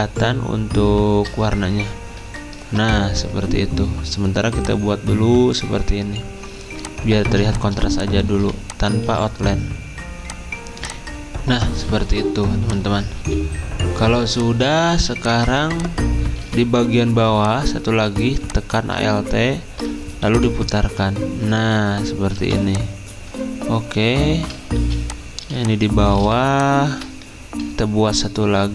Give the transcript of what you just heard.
kelihatan untuk warnanya. Nah seperti itu. Sementara kita buat dulu seperti ini biar terlihat kontras aja dulu tanpa outline. Nah seperti itu teman-teman. Kalau sudah, sekarang di bagian bawah satu lagi tekan Alt lalu diputarkan. Nah seperti ini. Oke, ini di bawah kita buat satu lagi.